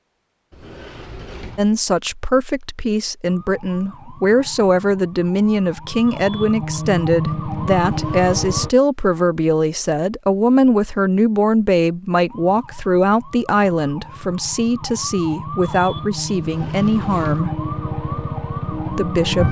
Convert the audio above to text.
And such perfect peace in Britain wheresoever the dominion of King Edwin extended, that, as is still proverbially said, a woman with her newborn babe might walk throughout the island from sea to sea without receiving any harm. The Bishop